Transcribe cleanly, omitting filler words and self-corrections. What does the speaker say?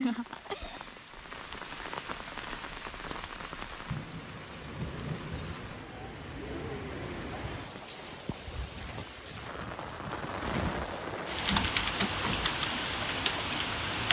(no speech)